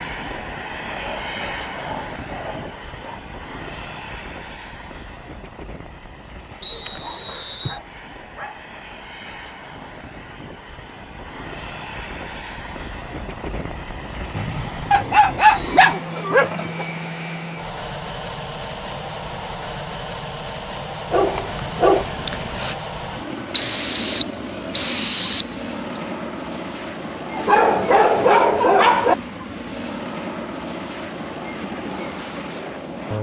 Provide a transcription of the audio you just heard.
(no speech)